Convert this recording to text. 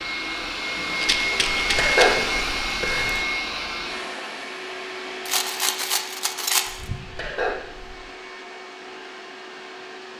(no speech)